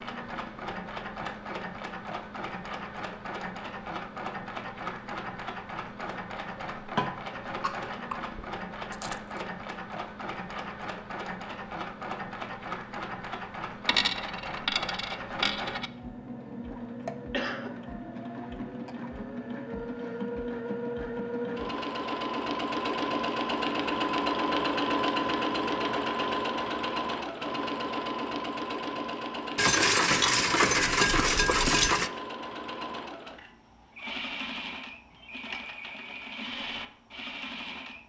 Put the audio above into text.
(no speech)